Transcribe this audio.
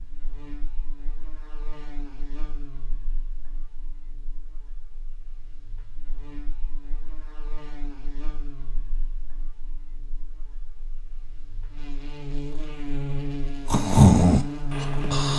(no speech)